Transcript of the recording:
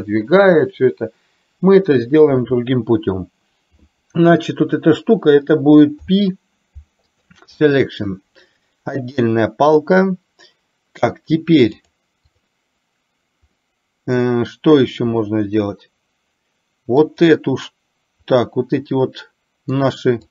продвигает все это. Мы это сделаем другим путем. Значит, вот эта штука, это будет P-Selection. Отдельная палка. Так, теперь, что еще можно сделать? Вот эту, так, вот эти вот наши